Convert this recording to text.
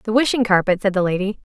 The wishing carpet, said the lady.